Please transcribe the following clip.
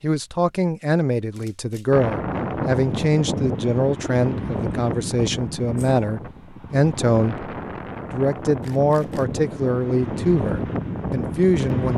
He was talking animatedly to the girl, having changed the general trend of the conversation to a manner and tone directed more particularly to her. Confusion when